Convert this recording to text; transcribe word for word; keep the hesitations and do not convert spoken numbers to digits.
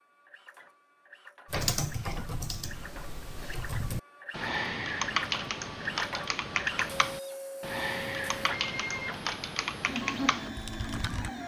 (no speech)